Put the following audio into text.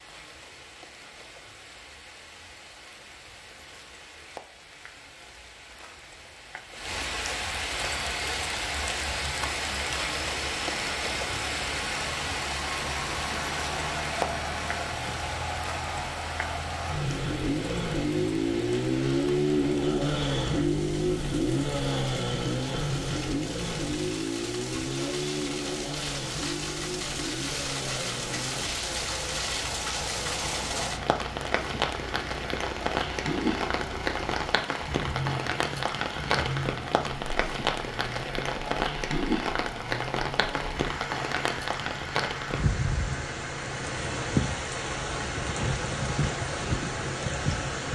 (no speech)